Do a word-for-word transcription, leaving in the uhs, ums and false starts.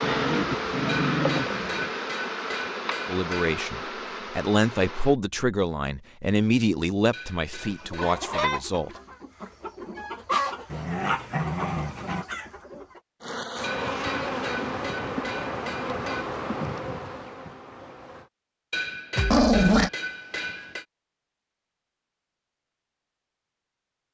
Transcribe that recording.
Liberation. At length I pulled the trigger line and immediately leapt to my feet to watch for the result.